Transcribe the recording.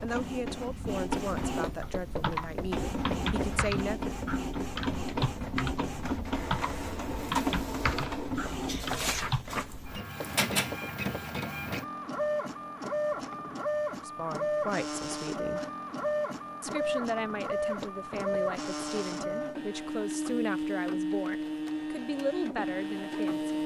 And though he had told Florence once about that dreadful midnight meeting, he could say nothing. Quite so sweetly. Description that I might attempt of the family life at Steventon, which closed soon after I was born, could be little better than a fancy.